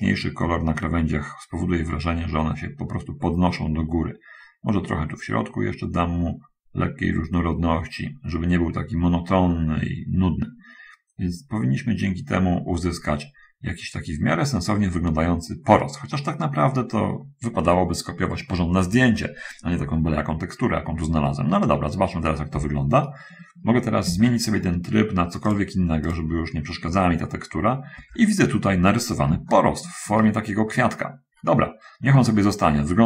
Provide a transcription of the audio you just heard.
mniejszy kolor na krawędziach spowoduje wrażenie, że one się po prostu podnoszą do góry. Może trochę tu w środku jeszcze dam mu lekkiej różnorodności, żeby nie był taki monotonny i nudny. Więc powinniśmy dzięki temu uzyskać jakiś taki w miarę sensownie wyglądający porost. Chociaż tak naprawdę to wypadałoby skopiować porządne zdjęcie, a nie taką byle jaką teksturę, jaką tu znalazłem. No ale dobra, zobaczmy teraz, jak to wygląda. Mogę teraz zmienić sobie ten tryb na cokolwiek innego, żeby już nie przeszkadzała mi ta tekstura. I widzę tutaj narysowany porost w formie takiego kwiatka. Dobra, niech on sobie zostanie.